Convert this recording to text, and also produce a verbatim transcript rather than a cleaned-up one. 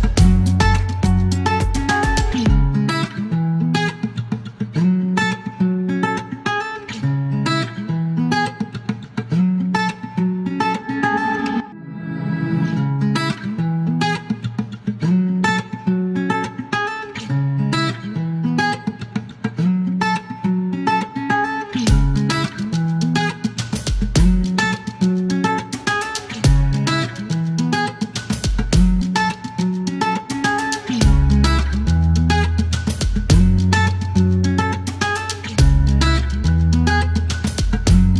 (no speech)